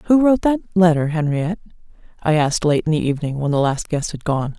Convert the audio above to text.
"Who wrote that letter, Henriette?" I asked late in the evening when the last guest had gone.